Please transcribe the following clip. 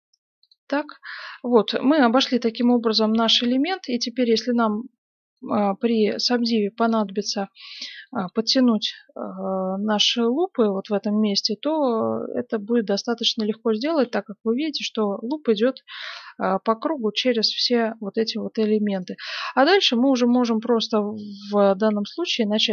Так, вот, мы обошли таким образом наш элемент, и теперь, если нам при сабдиве понадобится подтянуть наши лупы вот в этом месте, то это будет достаточно легко сделать, так как вы видите, что луп идет по кругу через все вот эти вот элементы. А дальше мы уже можем просто в данном случае начать